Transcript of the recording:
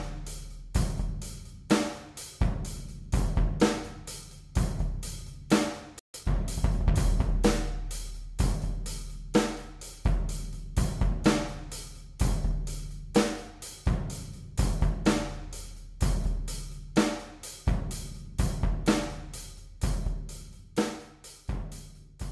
(no speech)